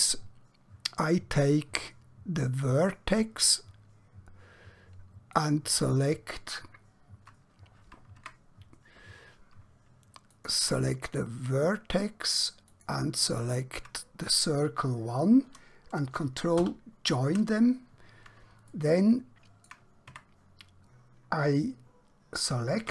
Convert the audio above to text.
I take the vertex and select the vertex and select the circle 1 and control join them. Then I select